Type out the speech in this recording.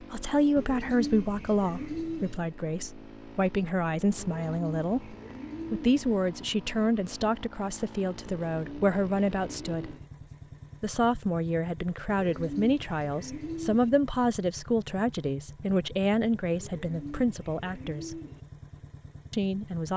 "I'll tell you about her as we walk along," replied Grace, wiping her eyes and smiling a little. With these words she turned and stalked across the field to the road where her runabout stood. The sophomore year had been crowded with many trials, some of them positive school tragedies, in which Anne and Grace had been the principal actors. And was